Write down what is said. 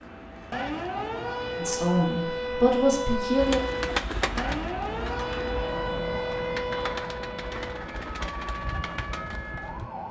its own, but was peculiar.